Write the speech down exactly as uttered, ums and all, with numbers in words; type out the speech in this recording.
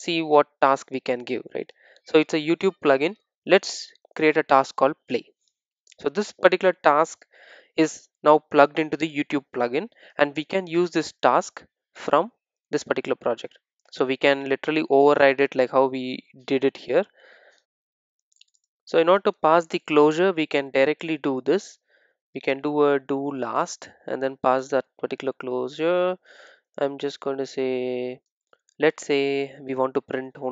see what task we can give, right? So it's a YouTube plugin. Let's create a task called play. So this particular task is now plugged into the YouTube plugin, and we can use this task from this particular project. So we can literally override it like how we did it here. So in order to pass the closure, we can directly do this. We can do a do last and then pass that particular closure. I'm just going to say, let's say we want to print